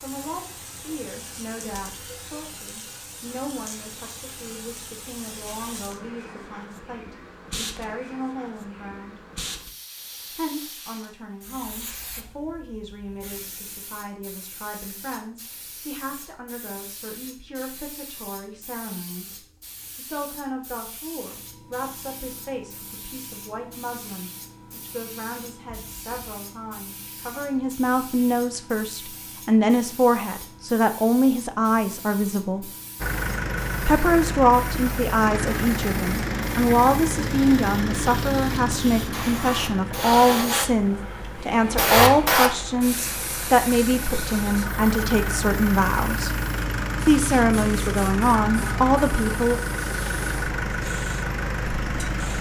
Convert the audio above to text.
From a long fear, no doubt, cruelty, no one may touch the food which the king of the longbow leaves upon his plate, is buried in a hole in the ground. Hence, on returning home, before he is readmitted to the society of his tribe and friends, he has to undergo certain purificatory ceremonies. The Sultan of Dashur wraps up his face with a piece of white muslin, which goes round his head several times, covering his mouth and nose first, and then his forehead, so that only his eyes are visible. Pepper is dropped into the eyes of each of them, and while this is being done, the sufferer has to make a confession of all his sins, to answer all questions that may be put to him, and to take certain vows. These ceremonies were going on, all the people